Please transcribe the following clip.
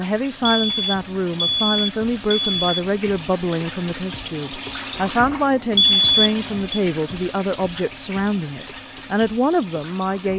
The heavy silence of that room, a silence only broken by the regular bubbling from the test tube, I found my attention straying from the table to the other objects surrounding it, and at one of them my gaze